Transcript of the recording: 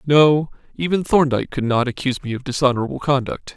No, even Thorndyke could not accuse me of dishonorable conduct.